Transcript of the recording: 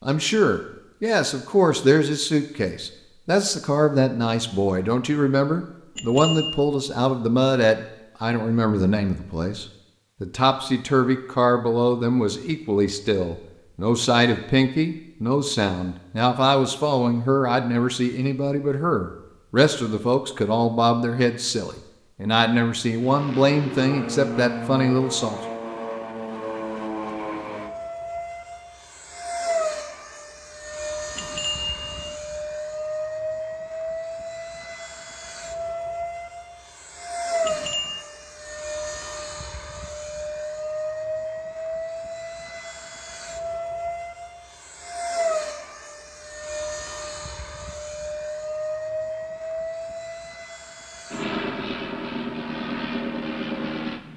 I'm sure. Yes, of course, there's his suitcase. That's the car of that nice boy, don't you remember? The one that pulled us out of the mud at, I don't remember the name of the place. The topsy-turvy car below them was equally still. No sight of Pinky, no sound. Now if I was following her, I'd never see anybody but her. Rest of the folks could all bob their heads silly, and I'd never see one blamed thing except that funny little saucer.